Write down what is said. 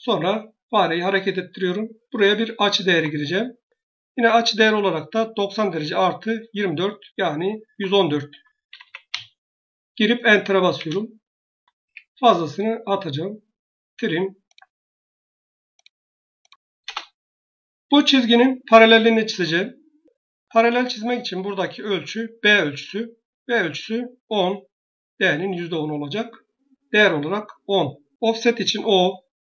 Sonra fareyi hareket ettiriyorum. Buraya bir açı değeri gireceğim. Yine açı değeri olarak da 90 derece artı 24 yani 114. Girip Enter'a basıyorum. Fazlasını atacağım. Trim. Bu çizginin paralelliğini çizeceğim. Paralel çizmek için buradaki ölçü B ölçüsü. B ölçüsü 10. D'nin %10 olacak. Değer olarak 10. Offset için O.